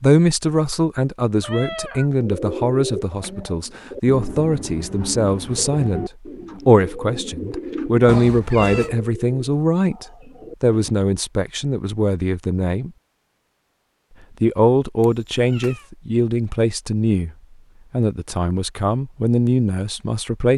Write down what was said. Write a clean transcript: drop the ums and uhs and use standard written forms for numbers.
Though Mr. Russell and others wrote to England of the horrors of the hospitals, the authorities themselves were silent, or if questioned, would only reply that everything was all right. There was no inspection that was worthy of the name. The old order changeth, yielding place to new, and that the time was come when the new nurse must replace